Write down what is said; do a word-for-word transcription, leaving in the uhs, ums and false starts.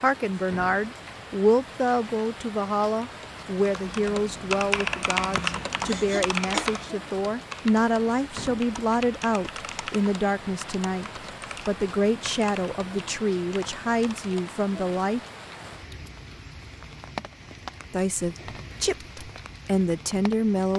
Hearken, Bernard, wilt thou go to Valhalla, where the heroes dwell with the gods, to bear a message to Thor? Not a life shall be blotted out in the darkness tonight, but the great shadow of the tree which hides you from the light. Thysaid, chip, and the tender mellow